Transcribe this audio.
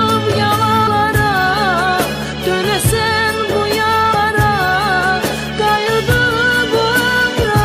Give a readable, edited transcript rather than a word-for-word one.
(no speech)